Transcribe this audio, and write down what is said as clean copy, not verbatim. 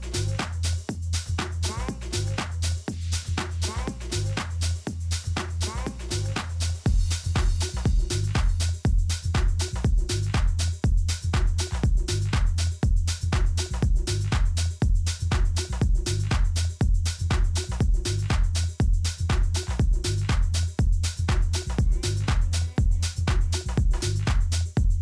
(no speech)